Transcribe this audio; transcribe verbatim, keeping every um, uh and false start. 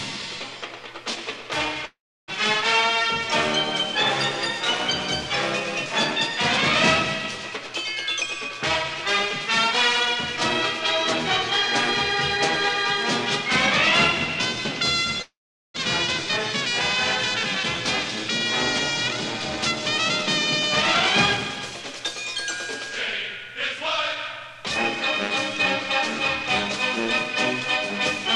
(no speech)